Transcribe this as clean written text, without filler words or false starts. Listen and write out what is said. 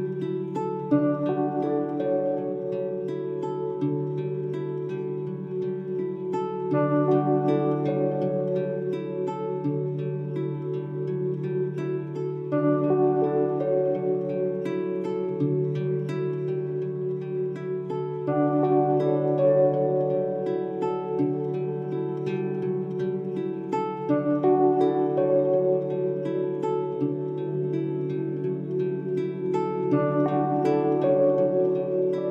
(no speech)